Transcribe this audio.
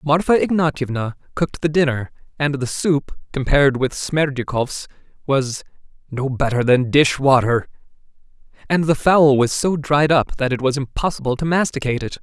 Marfa Ignatyevna cooked the dinner, and the soup, compared with Smerdykov's, was no better than dish water. And the fowl was so dried up that it was impossible to masticate it.